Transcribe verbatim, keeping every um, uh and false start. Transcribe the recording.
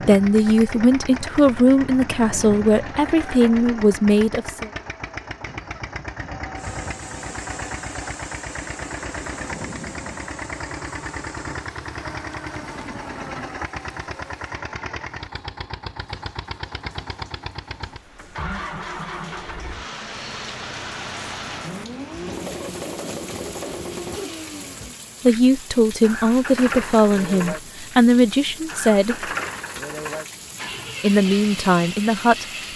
Then the youth went into a room in the castle where everything was made of silver. The youth told him all that had befallen him, and the magician said, "In the meantime, in the hut,